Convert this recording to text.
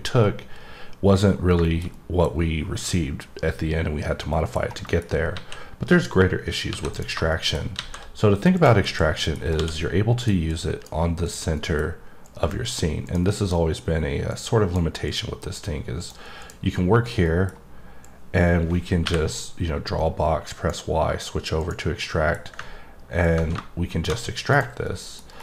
took wasn't really what we received at the end, and we had to modify it to get there. But there's greater issues with extraction. So to think about extraction is you're able to use it on the center of your scene, and this has always been a sort of limitation with this thing, is you can work here and we can just, you know, draw a box, press Y, switch over to extract, and we can just extract this.